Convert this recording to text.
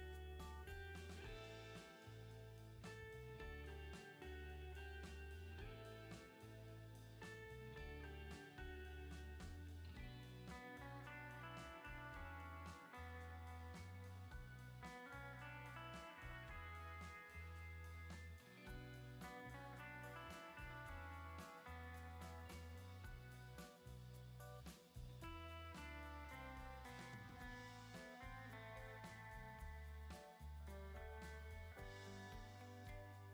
(no speech)